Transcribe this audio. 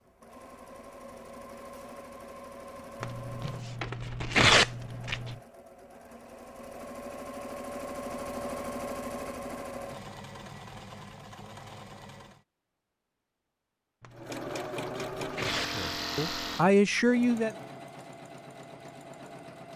I assure you that